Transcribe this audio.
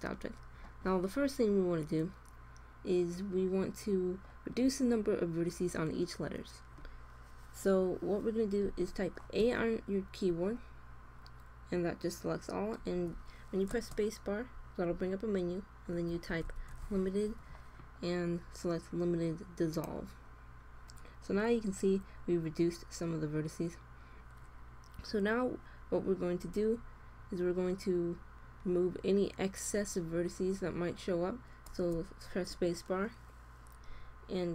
object. Now the first thing we want to do is we want to reduce the number of vertices on each letters. So what we're going to do is type A on your keyboard, and that just selects all, and when you press spacebar, that'll bring up a menu, and then you type limited and select limited dissolve. So now you can see we reduced some of the vertices. So now what we're going to do is we're going to remove any excessive vertices that might show up. So press spacebar and